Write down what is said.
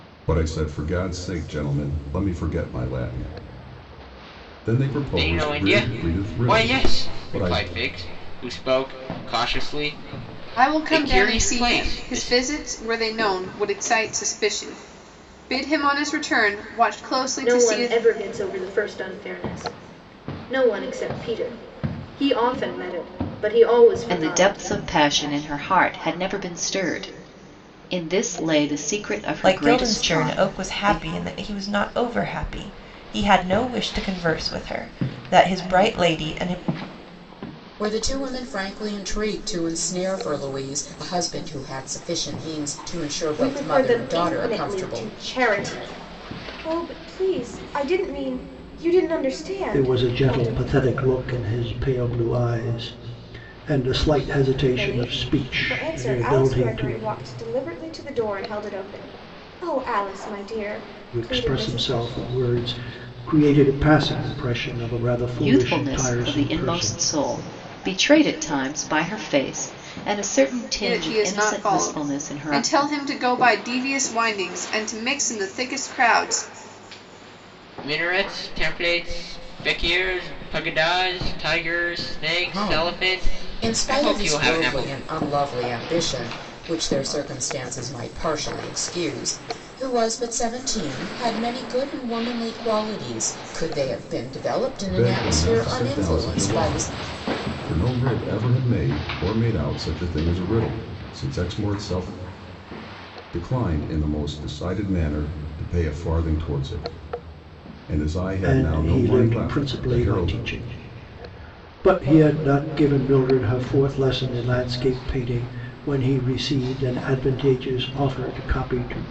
But I said, for God's sake, gentlemen, let me forget my Latin. Then they proposed Why, yes, replied Biggs, who spoke cautiously. I will come down and see him. His visits, were they known, would excite suspicion. Bid him on his return, watch closely to see... No one ever gets over the first unfairness. No one except Peter. He often met it, but he always forgot. And the depths of passion in her heart had never been stirred. In this lay the secret of her greatest charm. Like Guildenstern, Oak was happy in that he was not over-happy. He had no wish to converse with her, that his bright lady and... Were the two women frankly intrigued to ensnare for Louise a husband who had sufficient means to ensure both mother and daughter are comfortable? To charity. Oh, but please, I didn't mean... You didn't understand. There was a gentle, pathetic look in his pale blue eyes, and a slight hesitation of speech. For answer, Alice Gregory walked deliberately to the door and held it open. Oh, Alice, my dear. To express himself in words created a passing impression of a rather foolish and tiresome of the inmost soul, betrayed at times by her face, and a certain tinge of innocent wistfulness in her eyes. And tell him to go by devious windings, and to mix in the thickest crowds. Minarets, templates, fakirs, pagodas, tigers, snakes, elephants. In spite of his worldly and unlovely ambition, which their circumstances might partially excuse, who was but 17, had many good and womanly qualities. Could they have been developed in an atmosphere uninfluenced by this? For no rib ever had made or made out such a thing as a riddle, since Exmoor itself declined in the most decided manner to pay a farthing towards it. And as I had now no money left, principally by teaching. But he had not given Mildred her 4th lesson in landscape painting when he received an advantageous offer to copy to